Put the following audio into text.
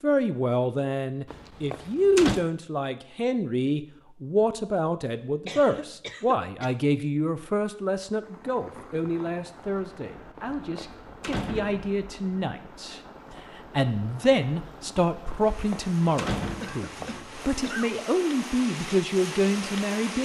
Very well then, if you don't like Henry, what about Edward I? Why, I gave you your first lesson at golf only last Thursday. I'll just get the idea tonight, and then start properly tomorrow. But it may only be because you're going to marry Bill.